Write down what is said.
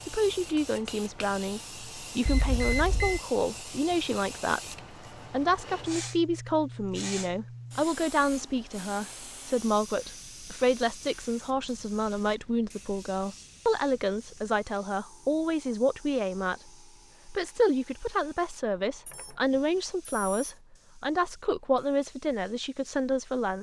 Suppose you do go and see Miss Browning. You can pay her a nice long call, you know she likes that. And ask after Miss Phoebe's cold from me, you know. I will go down and speak to her, said Margaret, afraid lest Dixon's harshness of manner might wound the poor girl. Well, elegance, as I tell her, always is what we aim at. But still you could put out the best service, and arrange some flowers, and ask cook what there is for dinner that she could send us for lunch.